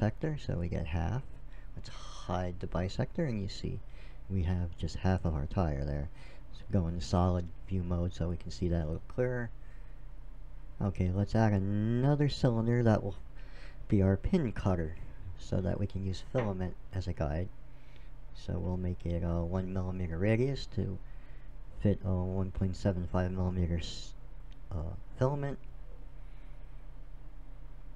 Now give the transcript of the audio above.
vector, so we get half. Let's hide the bisector, and you see we have just half of our tire there. So go into solid view mode so we can see that a little clearer. Okay, let's add another cylinder that will be our pin cutter so that we can use filament as a guide. So we'll make it a 1mm radius to fit a 1.75mm filament.